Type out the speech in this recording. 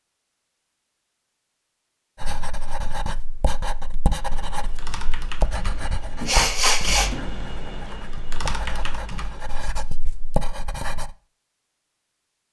(no speech)